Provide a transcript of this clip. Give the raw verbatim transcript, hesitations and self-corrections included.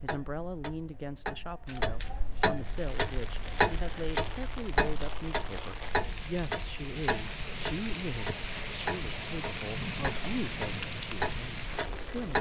His umbrella leaned against the shop window, on the sill of which he had laid a carefully rolled up newspaper. "Yes, she is. She is. She is capable of anything," she was saying. "Really,